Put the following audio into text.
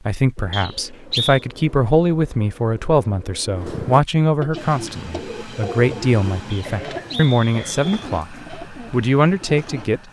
I think perhaps, if I could keep her wholly with me for a 12-month or so, watching over her constantly, a great deal might be effected. Every morning at 7 o'clock, would you undertake to get